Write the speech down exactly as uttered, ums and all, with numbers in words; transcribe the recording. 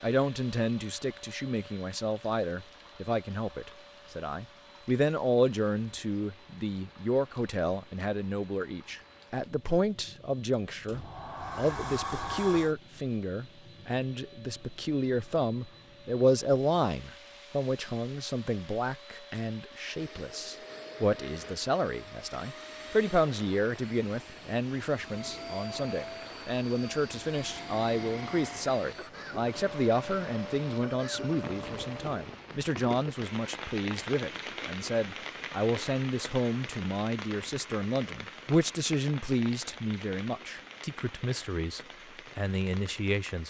I don't intend to stick to shoemaking myself either, if I can help it," said I. We then all adjourned to the York Hotel and had a nobbler each. At the point of juncture of this peculiar finger and this peculiar thumb there was a line, from which hung something black and shapeless. "What is the salary?" asked I. Thirty pounds a year to begin with, and refreshments on Sunday. And when the church is finished, I will increase the salary." I accepted the offer, and things went on smoothly for some time. Mister Johns was much pleased with it, and said, "I will send this home to my dear sister in London," which decision pleased me very much. Secret mysteries and the initiations